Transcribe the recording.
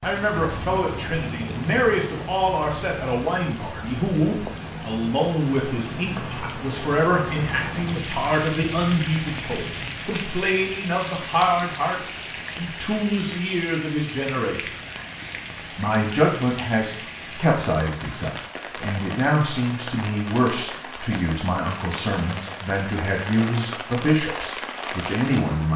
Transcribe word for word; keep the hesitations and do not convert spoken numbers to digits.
I remember a fellow at Trinity, the merriest of all our set at a wine party, who, alone with his inkpot, was forever enacting the part of the unheeded poet, complaining of the hard hearts and tuneless ears of his generation. My judgment has capsized itself, and it now seems to me worse to use my uncle's sermons than to have used the bishop's, which anyone